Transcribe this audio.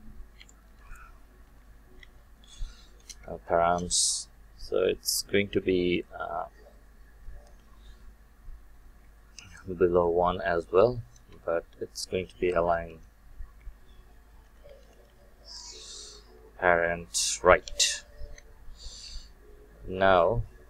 params. So it's going to be below 1 as well, but it's going to be align parent right. Now